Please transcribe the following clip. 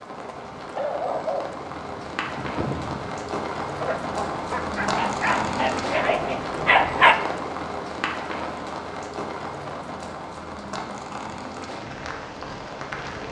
(no speech)